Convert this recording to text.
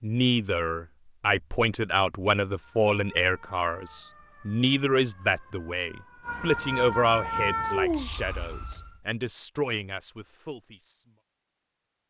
Neither. I pointed out one of the fallen air cars. Neither is that the way, flitting over our heads like shadows and destroying us with filthy smoke.